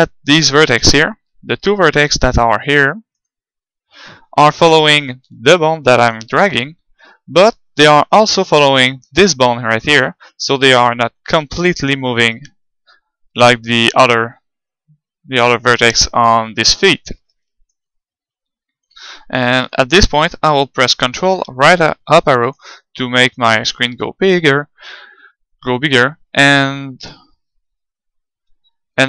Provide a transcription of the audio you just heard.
these vertices here, the two vertices that are here, are following the bone that I'm dragging, but they are also following this bone right here, so they are not completely moving like the other vertex on this feet. And at this point I will press Ctrl right up arrow to make my screen go bigger, and